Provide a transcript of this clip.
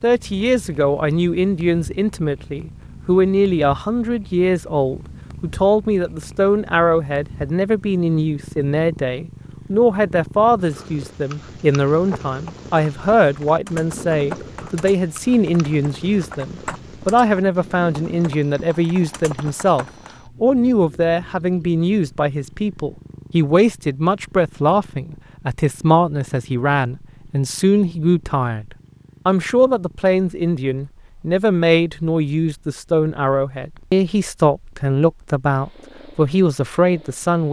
30 years ago, I knew Indians intimately, who were nearly 100 years old, who told me that the stone arrowhead had never been in use in their day, nor had their fathers used them in their own time. I have heard white men say that they had seen Indians use them, but I have never found an Indian that ever used them himself, or knew of their having been used by his people. He wasted much breath laughing at his smartness as he ran, and soon he grew tired. I'm sure that the Plains Indian never made nor used the stone arrowhead. Here he stopped and looked about, for he was afraid the sun